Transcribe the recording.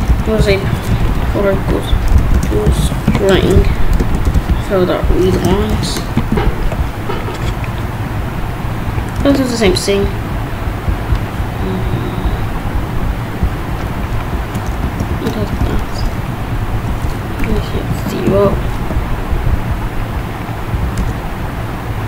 was a string so that read lines. Those are the same thing. It does that. We hit 0.